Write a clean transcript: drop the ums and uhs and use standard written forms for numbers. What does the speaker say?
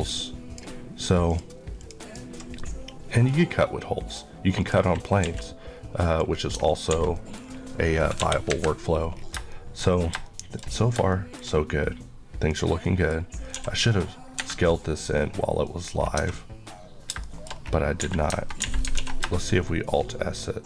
So, and you can cut with holes. You can cut on planes, which is also a viable workflow. So far, so good. Things are looking good. I should have scaled this in while it was live, but I did not. Let's see if we Alt-S it.